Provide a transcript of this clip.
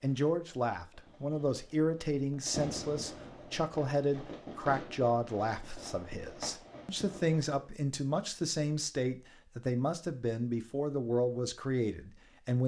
And George laughed, one of those irritating, senseless, chuckle-headed, crack-jawed laughs of his. The things up into much the same state that they must have been before the world was created, and when